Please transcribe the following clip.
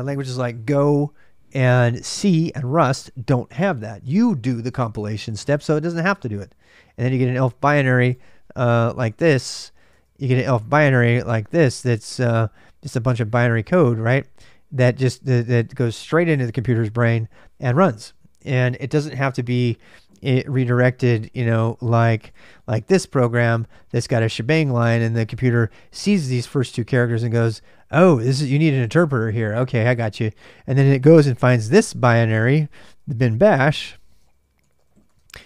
Languages like Go and C and Rust don't have that. You do the compilation step, so it doesn't have to do it. And then you get an ELF binary like this. You get an ELF binary like this that's just a bunch of binary code, right? That just that goes straight into the computer's brain and runs. And it doesn't have to be redirected, you know, like this program that's got a shebang line, and the computer sees these first two characters and goes, oh, you need an interpreter here. Okay, I got you. And then it goes and finds this binary, the bin bash,